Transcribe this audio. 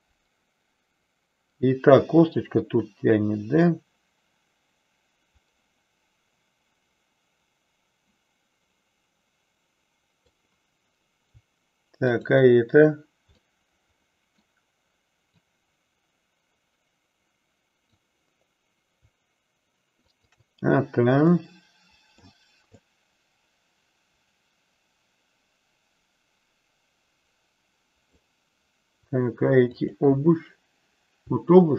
Итак, косточка тут тянет, да? Так, а это? А там? Так, а эти обувь? Вот обувь.